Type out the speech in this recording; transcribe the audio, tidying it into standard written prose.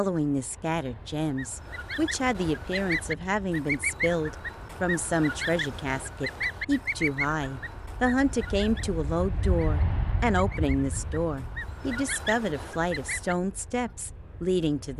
Following the scattered gems, which had the appearance of having been spilled from some treasure casket heaped too high, the hunter came to a low door, and opening this door, he discovered a flight of stone steps leading to